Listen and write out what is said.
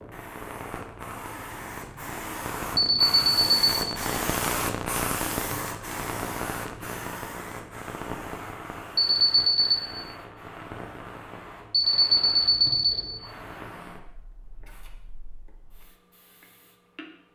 (no speech)